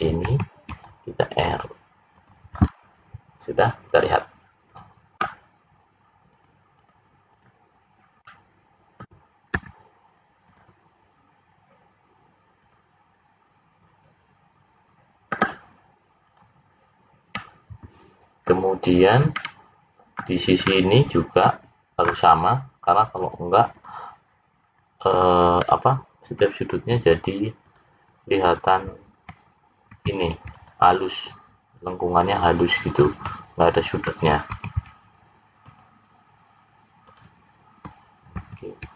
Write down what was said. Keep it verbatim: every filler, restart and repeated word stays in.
ini kita R. Sudah, kita lihat. Kemudian di sisi ini juga harus sama, karena kalau enggak eh, apa setiap sudutnya jadi kelihatan ini halus, lengkungannya halus gitu, nggak ada sudutnya. Oke.